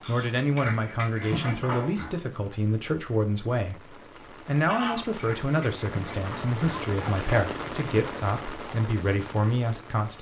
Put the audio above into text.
nor did anyone of my congregation throw the least difficulty in the churchwarden's way. And now I must refer to another circumstance in the history of my parish. To get up and be ready for me?" asked Constance.